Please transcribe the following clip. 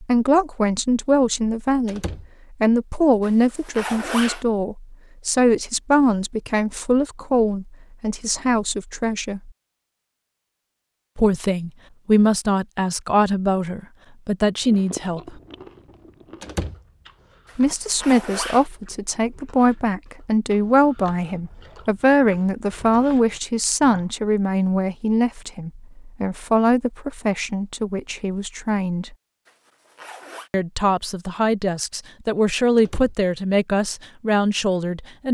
And Gluck went and dwelt in the valley, and the poor were never driven from his door, so that his barns became full of corn, and his house of treasure. Poor thing, we must not ask aught about her, but that she needs help. Mr. Smithers offered to take the boy back and do well by him, averring that the father wished his son to remain where he left him, and follow the profession to which he was trained. Tops of the high desks that were surely put there to make us round-shouldered and